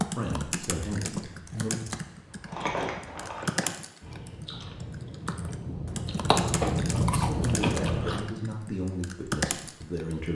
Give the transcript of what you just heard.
friend. So not the only witness of their interview.